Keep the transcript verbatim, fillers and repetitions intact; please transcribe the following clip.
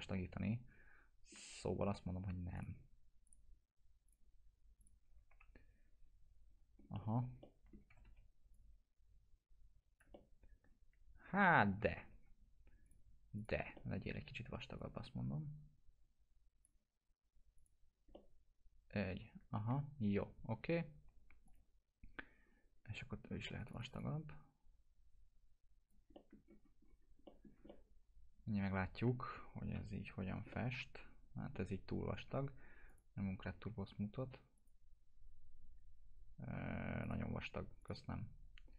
Tagítani. Szóval azt mondom, hogy nem. Aha. Hát de. De. Legyél egy kicsit vastagabb, azt mondom. Egy. Aha. Jó. Oké. Okay. És akkor ő is lehet vastagabb. Meglátjuk, hogy ez így hogyan fest. Hát ez így túl vastag. Nyomunk rá Turbo Smoothot. E, nagyon vastag, köszönöm.